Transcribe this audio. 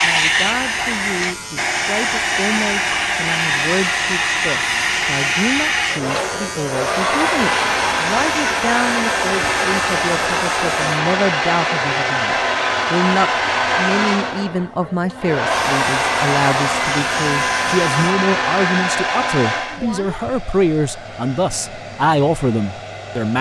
My God for you is slighted almost than I have words to express. I do not choose to be always repeating it. Write it down in the first leaf of your pocket and never doubt of it again. Will not many even of my fairest readers allow this to be true? She has no more arguments to utter. These are her prayers, and thus I offer them. Their